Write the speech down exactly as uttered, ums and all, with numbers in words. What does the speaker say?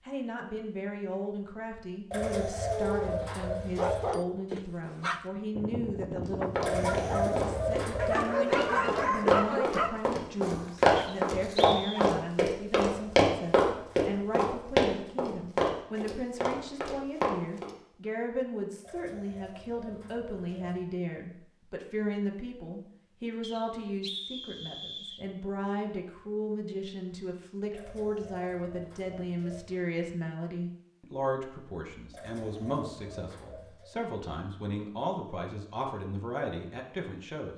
Had he not been very old and crafty, he would have started from his golden throne, for he knew that the little boy had already set down with the crown of jewels, and that therefore Marianna must be the missing princess, and rightful queen of the kingdom. When the prince reached his twentieth year, Garabin would certainly have killed him openly had he dared, but fearing the people, he resolved to use secret methods, and bribed a cruel magician to afflict poor Desire with a deadly and mysterious malady. Large proportions, and was most successful, several times winning all the prizes offered in the variety at different shows.